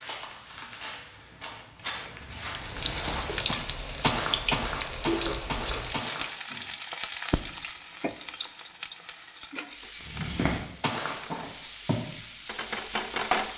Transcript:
(no speech)